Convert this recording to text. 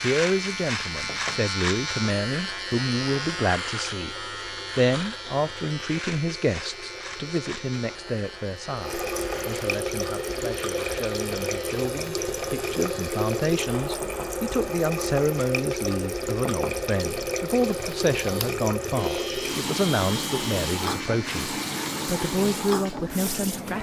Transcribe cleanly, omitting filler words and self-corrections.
"Here is a gentleman," said Louis to Mary, "whom you will be glad to see." Then, after entreating his guests to visit him next day at Versailles, and to let him have the pleasure of showing them his buildings, pictures, and plantations, he took the unceremonious leave of an old friend. Before the procession had gone far, it was announced that Mary was approaching. But the boy grew up with no sense of gratitude.